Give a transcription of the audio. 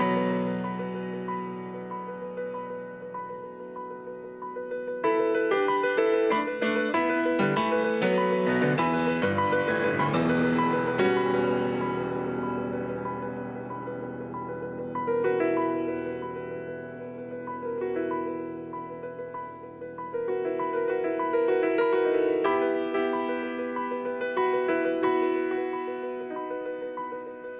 (no speech)